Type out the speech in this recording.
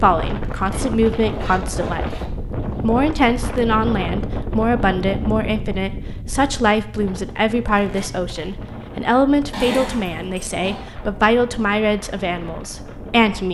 falling, constant movement, constant life. More intense than on land, more abundant, more infinite, such life blooms in every part of this ocean, an element fatal to man, they say, but vital to myriads of animals, and to me.